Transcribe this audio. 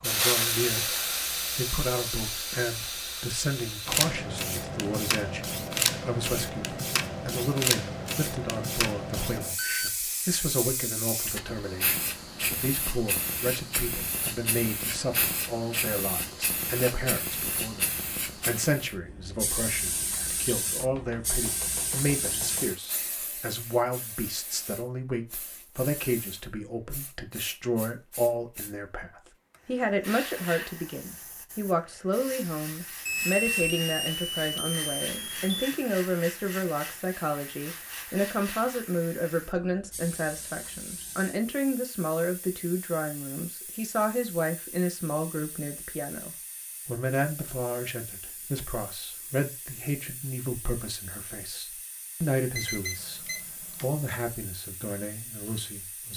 from drawing near. They put out a boat and, descending cautiously to the water's edge, I was rescued, and a little later lifted on board the whaling ship. This was a wicked and awful determination. These poor, wretched people had been made to suffer all their lives, and their parents before them, and centuries of oppression had killed all their pity, and made them as fierce as wild beasts that only wait for their cages to be opened to destroy all in their path. He had it much at heart to begin. He walked slowly home, meditating that enterprise on the way, and thinking over Mr. Verloc's psychology in a composite mood of repugnance and satisfaction. On entering the smaller of the two drawing rooms, he saw his wife in a small group near the piano. When Madame Defarge entered, Miss Pross read the hatred and evil purpose in her face. The night of his release, all the happiness of Darnay and Lucy